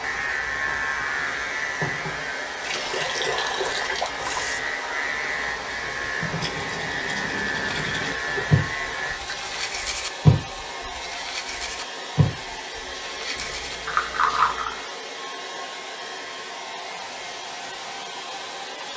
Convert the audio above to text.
(no speech)